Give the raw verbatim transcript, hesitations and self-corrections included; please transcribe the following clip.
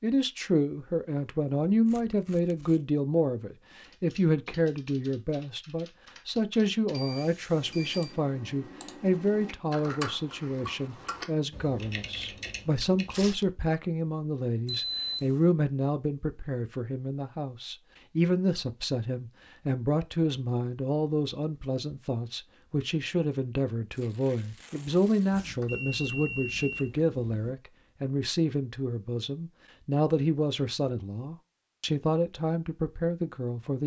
"It is true," her aunt went on, "you might have made a good deal more of it, if you had cared to do your best. But, such as you are, I trust we shall find you a very tolerable situation as governess." By some closer packing among the ladies, a room had now been prepared for him in the house. Even this upset him, and brought to his mind all those unpleasant thoughts which he should have endeavoured to avoid. It was only natural that Mrs. Woodward should forgive Alaric, and receive him to her bosom, now that he was her son in law. She thought it time to prepare the girl for the